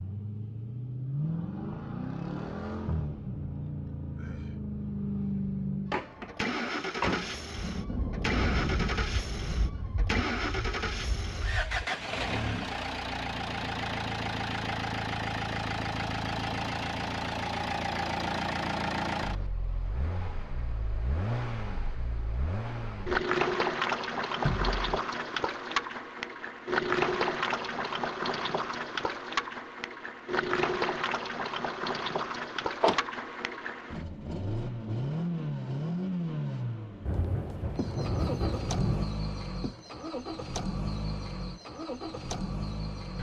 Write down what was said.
(no speech)